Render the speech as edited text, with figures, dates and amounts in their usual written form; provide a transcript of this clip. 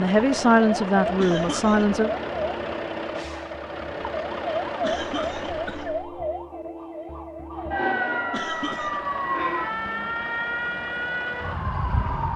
The heavy silence of that room, a silence of...